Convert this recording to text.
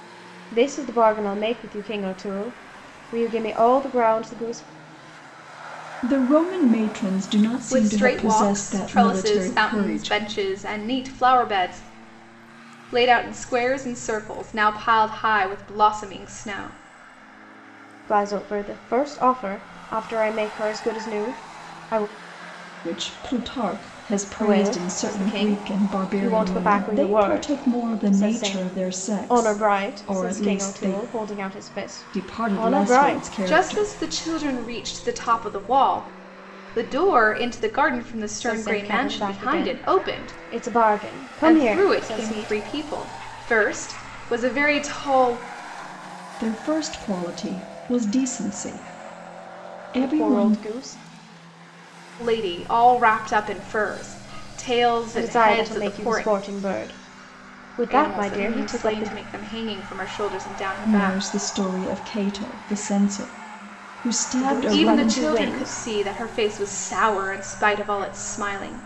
This is the bargain I'll make with you, King O'Toole. Will you give me all the ground the goose... The Roman matrons do not seem to have possessed that trellises, fountains, benches, and neat flower beds, laid out in squares and circles, now piled high with blossoming snow. Glyzover, the first offer, after I make her as good as new, I will... Which Plutarch has praised in certain Greek and barbarian lands. They partook more of the nature of their sex. Honor bright, or at least King O'Toole, holding out his fist. Departed less for its character. Just as the children reached the top of the wall, the door into the garden from the stern grey mansion behind it opened. It's a bargain. Come here. And through it came 3 people. First was a very tall... Their first quality was decency. Everyone... Poor old goose. Lady, all wrapped up in furs, tails and heads of the poor sporting bird. With that, my dear, he took to make them hanging from her shoulders and down her back. There's the story of Cato, the censor, who stabbed her. Even the children could see that her face was sour in spite of all its smiling.